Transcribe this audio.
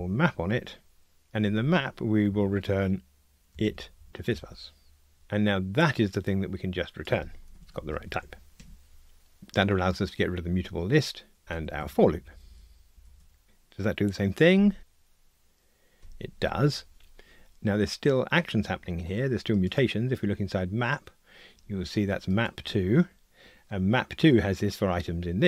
map on it, and in the map we will return it to FizzBuzz. And now that is the thing that we can just return. It's got the right type. That allows us to get rid of the mutable list and our for loop. Does that do the same thing? It does. Now there's still actions happening here. There's still mutations. If we look inside map, you'll see that's map 2. And map 2 has this for items in this.